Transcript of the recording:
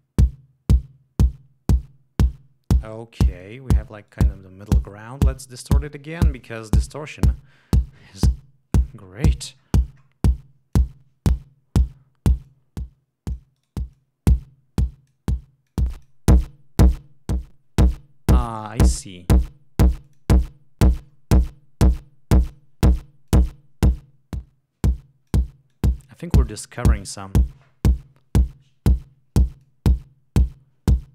Okay, we have like kind of the middle ground. Let's distort it again, because distortion is great. Ah, I see. I think we're discovering some